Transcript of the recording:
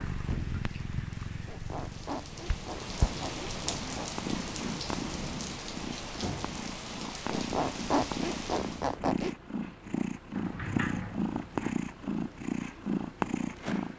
(no speech)